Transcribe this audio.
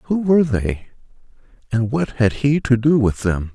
Who were they? And what had he to do with them?